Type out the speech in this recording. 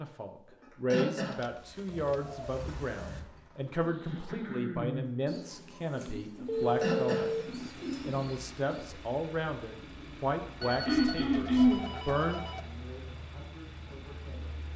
Catafalque, raised about 2 yards above the ground, and covered completely by an immense canopy of black velvet, and on the steps all round it white wax tapers burned nearly 100 silver candles.